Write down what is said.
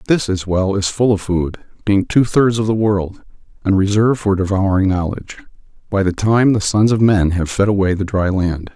This as well is full of food, being 2/3 of the world, and reserved for devouring knowledge, by the time the sons of men have fed away the dry land.